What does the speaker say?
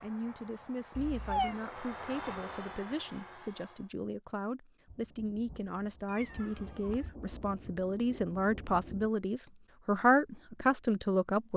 "And you to dismiss me if I do not prove capable for the position," suggested Julia Cloud, lifting meek and honest eyes to meet his gaze. Responsibilities and large possibilities. Her heart, accustomed to look upward,